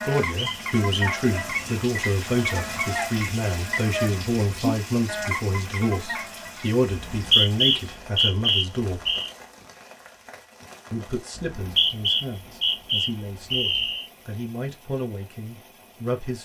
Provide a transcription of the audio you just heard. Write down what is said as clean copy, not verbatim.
Claudia, who was in truth the daughter of Bota, his freed man, though she was born 5 months before his divorce, he ordered to be thrown naked at her mother's door, and put slippers in his hands as he lay snoring, that he might upon awaking rub his